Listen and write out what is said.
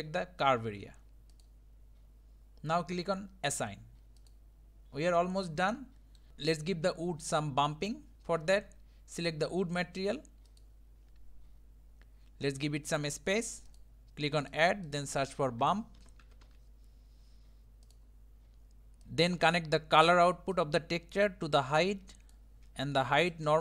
the curve area. Now click on assign. We are almost done. Let's give the wood some bumping. For that, select the wood material. Let's give it some space. Click on add, then search for bump. Then connect the color output of the texture to the height, and the height normal